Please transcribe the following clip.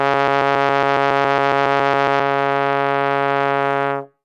(no speech)